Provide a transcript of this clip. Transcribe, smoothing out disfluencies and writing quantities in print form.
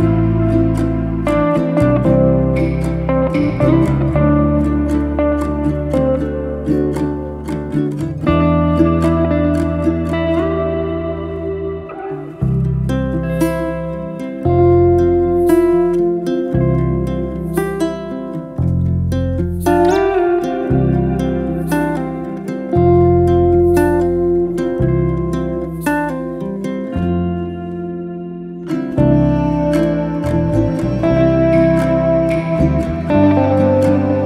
(no speech)